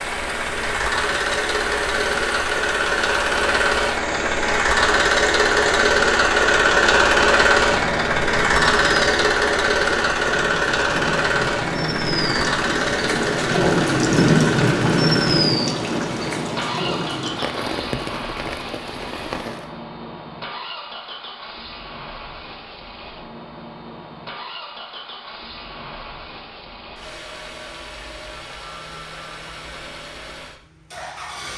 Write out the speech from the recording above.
(no speech)